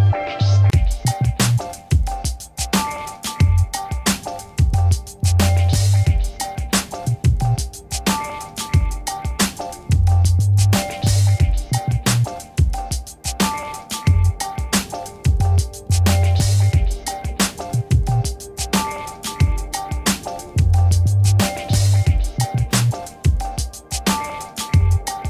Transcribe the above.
(no speech)